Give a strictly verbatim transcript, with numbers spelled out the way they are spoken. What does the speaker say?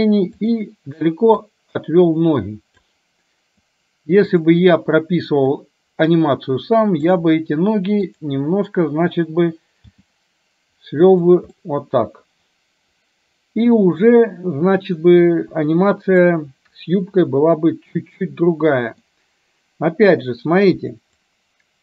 и далеко отвел ноги. Если бы я прописывал анимацию сам, я бы эти ноги немножко, значит, бы свел бы вот так. И уже, значит, бы анимация с юбкой была бы чуть-чуть другая. Опять же, смотрите,